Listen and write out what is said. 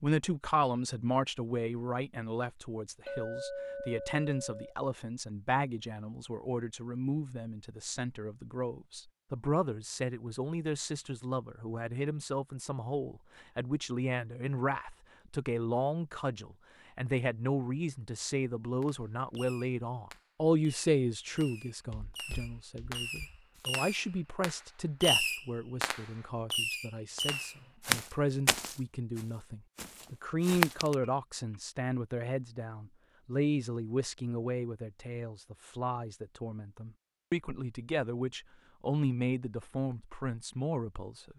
When the two columns had marched away right and left towards the hills, the attendants of the elephants and baggage animals were ordered to remove them into the center of the groves. The brothers said it was only their sister's lover who had hid himself in some hole, at which Leander, in wrath, took a long cudgel, and they had no reason to say the blows were not well laid on. "All you say is true, Giscon," the general said gravely. "Though I should be pressed to death were it whispered in Carthage that I said so, and at present we can do nothing." The cream-colored oxen stand with their heads down, lazily whisking away with their tails the flies that torment them, frequently together, which only made the deformed prince more repulsive.